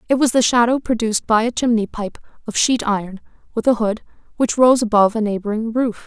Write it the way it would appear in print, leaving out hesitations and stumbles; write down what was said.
It was the shadow produced by a chimney pipe of sheet iron, with a hood, which rose above a neighboring roof.